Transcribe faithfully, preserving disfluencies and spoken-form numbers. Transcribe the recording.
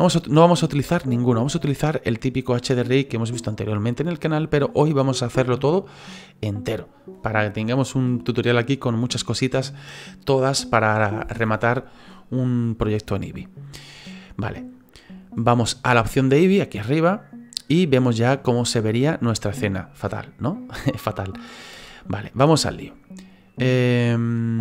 Vamos a, no vamos a utilizar ninguno, vamos a utilizar el típico H D R I que hemos visto anteriormente en el canal, pero hoy vamos a hacerlo todo entero, para que tengamos un tutorial aquí con muchas cositas, todas para rematar un proyecto en Eevee. Vale, vamos a la opción de Eevee, aquí arriba, y vemos ya cómo se vería nuestra escena. Fatal, ¿no? Fatal. Vale, vamos al lío. Eh...